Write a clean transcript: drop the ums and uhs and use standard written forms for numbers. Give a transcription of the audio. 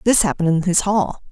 This happened in his hall.